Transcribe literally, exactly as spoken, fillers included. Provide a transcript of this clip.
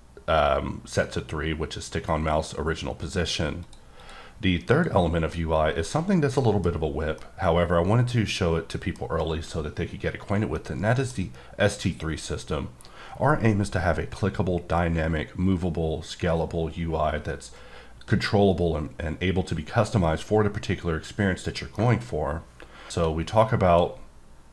um, set to three, which is stick on mouse original position. The third element of U I is something that's a little bit of a whip. However, I wanted to show it to people early so that they could get acquainted with it, and that is the S T three system. Our aim is to have a clickable, dynamic, movable, scalable U I that's controllable and, and able to be customized for the particular experience that you're going for. So we talk about